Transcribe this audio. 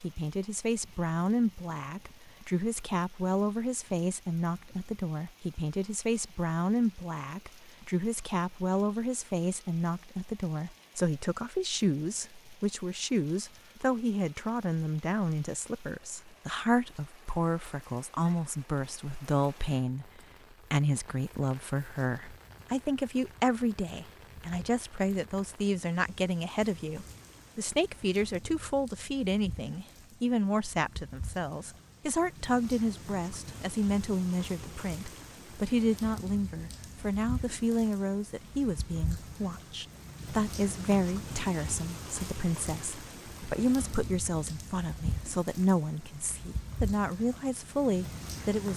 He painted his face brown and black, drew his cap well over his face, and knocked at the door. He painted his face brown and black, drew his cap well over his face, and knocked at the door. So he took off his shoes, which were shoes, though he had trodden them down into slippers. The heart of poor Freckles almost burst with dull pain and his great love for her. I think of you every day, and I just pray that those thieves are not getting ahead of you. The snake feeders are too full to feed anything, even more sap to themselves. His heart tugged in his breast as he mentally measured the print, but he did not linger, for now the feeling arose that he was being watched. That is very tiresome, said the princess, but you must put yourselves in front of me so that no one can see. He did not realize fully that it was